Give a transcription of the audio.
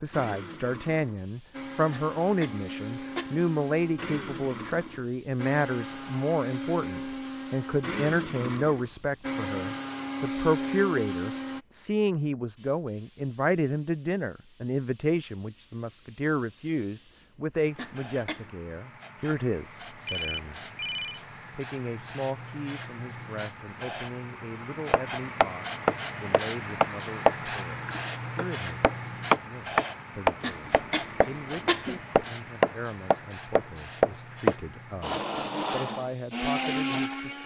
Besides, D'Artagnan, from her own admission, knew Milady capable of treachery in matters more important, and could entertain no respect for her. The procurator, seeing he was going, invited him to dinner, an invitation which the Musketeer refused with a majestic air. "Here it is," said Aramis, taking a small key from his breast and opening a little ebony box inlaid with mother of pearl. "Here it is," said the King, "in which the equipment of Aramis and Porthos is treated of. But if I had pocketed his